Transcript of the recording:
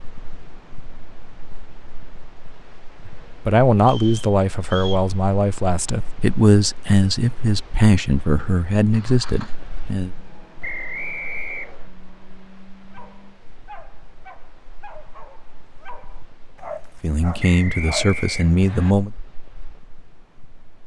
But I will not lose the life of her whiles my life lasteth. It was as if his passion for her hadn't existed. Feeling came to the surface in me the moment